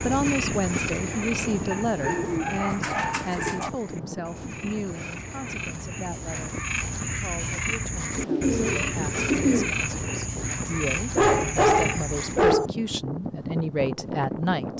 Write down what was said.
But on this Wednesday he received a letter, and, as he told himself, merely in consequence of that letter, he called at the attorney's house and asked for his answers. He wrote, on her stepmother's persecution, at any rate at night.